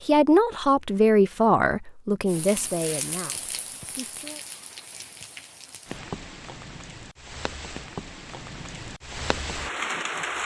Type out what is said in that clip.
He had not hopped very far, looking this way and that.